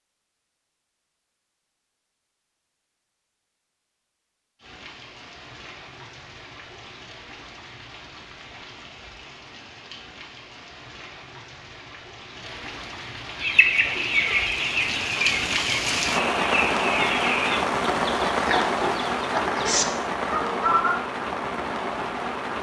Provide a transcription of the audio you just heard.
(no speech)